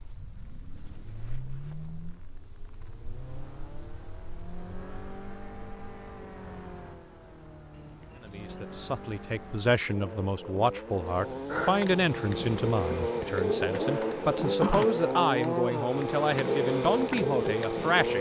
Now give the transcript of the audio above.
Enemies that subtly take possession of the most watchful heart find an entrance into mine, returned Samson. But to suppose that I am going home until I have given Don Quixote a thrashing